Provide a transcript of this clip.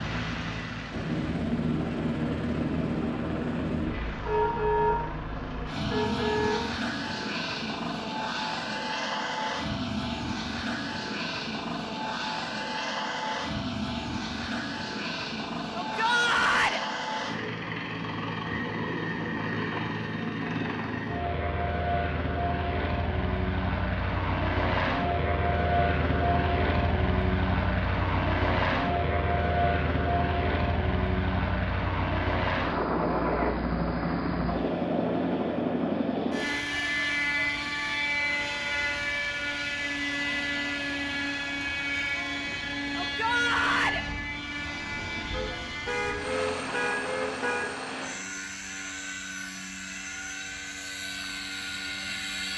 (no speech)